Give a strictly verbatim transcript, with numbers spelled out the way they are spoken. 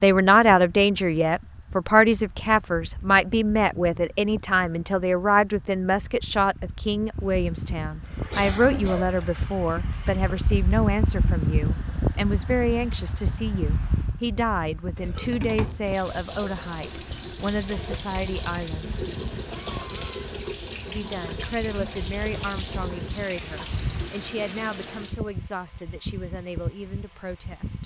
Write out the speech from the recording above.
They were not out of danger yet, for parties of Kaffirs might be met with at any time until they arrived within musket shot of King Williamstown. I have wrote you a letter before, but have received no answer from you, and was very anxious to see you. He died within two days' sail of Otaheite, one of the Society Islands. To be done, Kreta lifted Mary Armstrong and carried her, and she had now become so exhausted that she was unable even to protest.